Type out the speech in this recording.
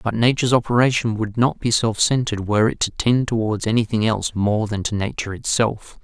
But nature's operation would not be self-centered were it to tend towards anything else more than to nature itself.